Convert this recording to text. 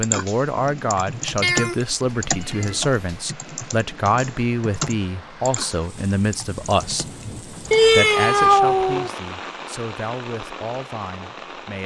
When the Lord our God shall give this liberty to his servants, let God be with thee also in the midst of us, that as it shall please thee, so thou with all thine